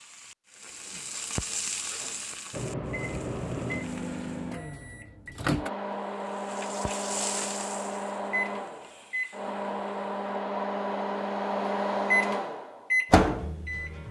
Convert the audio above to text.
(no speech)